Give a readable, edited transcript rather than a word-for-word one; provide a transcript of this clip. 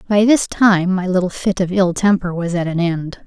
By this time my little fit of ill temper was at an end.